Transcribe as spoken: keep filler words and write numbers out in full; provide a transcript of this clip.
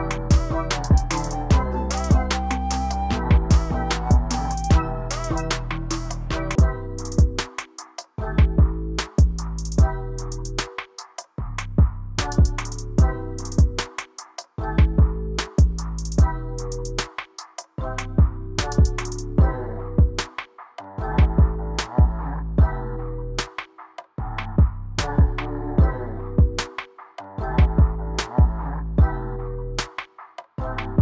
(no speech)